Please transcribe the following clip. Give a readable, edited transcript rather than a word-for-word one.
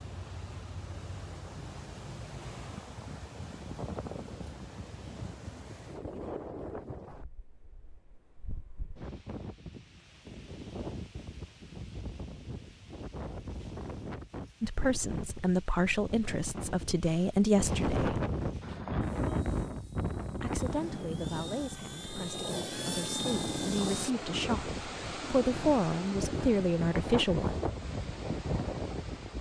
Persons and the partial interests of today and yesterday. Accidentally, the valet's hand pressed against the other's sleeve, and he received a shock, for the forearm was clearly an artificial one.